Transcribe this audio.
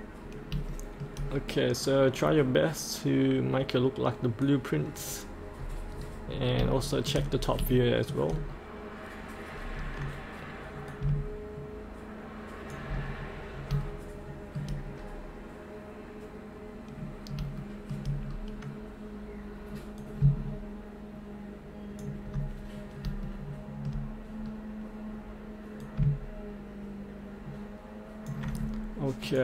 Okay, so try your bst to make it look like the blueprints, and also check the top view as well. Okay.